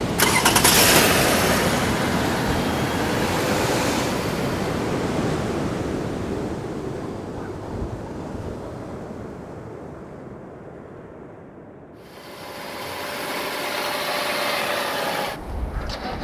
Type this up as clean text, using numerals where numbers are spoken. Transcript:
(no speech)